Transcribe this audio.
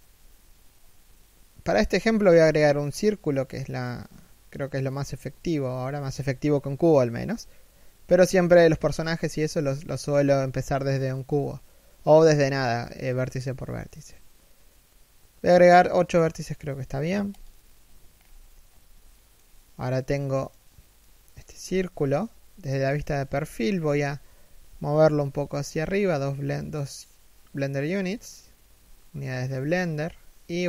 Para este ejemplo voy a agregar un círculo, que es creo que es lo más efectivo ahora, más efectivo que un cubo al menos. Pero siempre los personajes y eso los suelo empezar desde un cubo. O desde nada, vértice por vértice. Voy a agregar 8 vértices, creo que está bien. Ahora tengo este círculo. Desde la vista de perfil voy a moverlo un poco hacia arriba. 2 Blender Units. Unidades de Blender. Y